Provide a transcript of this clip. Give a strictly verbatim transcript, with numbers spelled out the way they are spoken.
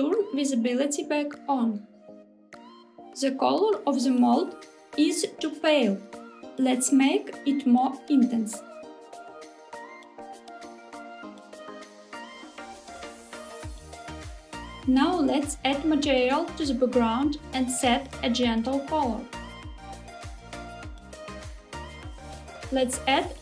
Turn visibility back on. The color of the mold is too pale. Let's make it more intense. Now let's add material to the background and set a gentle color. Let's add